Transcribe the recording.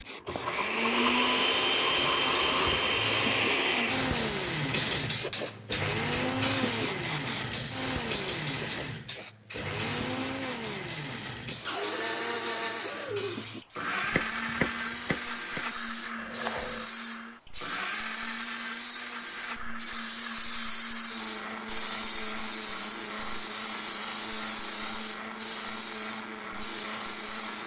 (no speech)